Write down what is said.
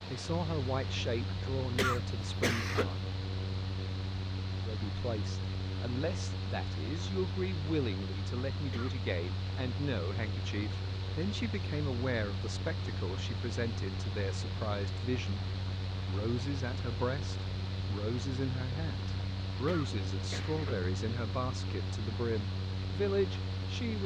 They saw her white shape draw nearer to the spring cart, ready placed. Unless, that is, you agree willingly to let me do it again, and no handkerchief. Then she became aware of the spectacle she presented to their surprised vision. Roses at her breast, roses in her hat, roses and strawberries in her basket to the brim. Village, she